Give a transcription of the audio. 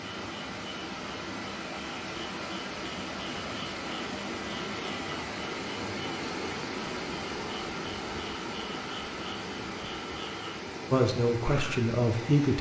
Was no question of egotism.